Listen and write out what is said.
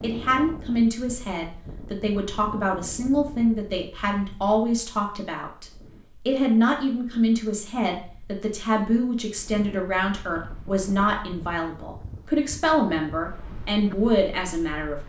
It hadn't come into his head that they would talk about a single thing that they hadn't always talked about. It had not even come into his head that the taboo which extended around her was not inviolable, could expel a member, and would, as a matter of